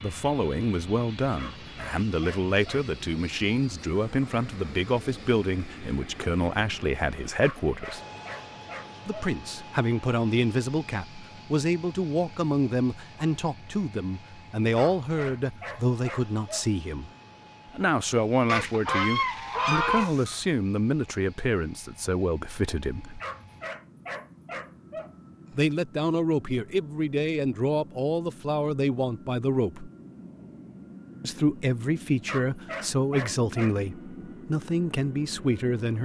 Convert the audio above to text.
The following was well done, and a little later the two machines drew up in front of the big office building in which Colonel Ashley had his headquarters. The prince, having put on the invisible cap, was able to walk among them and talk to them, and they all heard, though they could not see him. "Now, sir, one last word to you." And the colonel assumed the military appearance that so well befitted him. "They let down a rope here every day and draw up all the flour they want by the rope." Through every feature so exultingly. Nothing can be sweeter than her